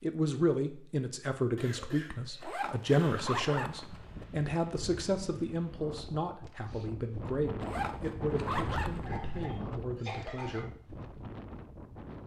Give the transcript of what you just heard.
It was really, in its effort against weakness, a generous assurance, and had the success of the impulse not happily been great, it would have touched him to pain more than to pleasure.